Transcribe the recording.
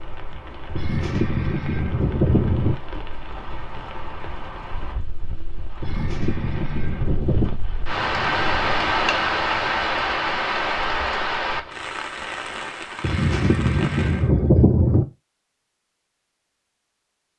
(no speech)